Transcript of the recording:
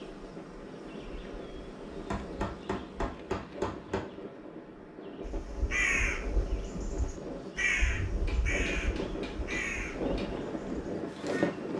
(no speech)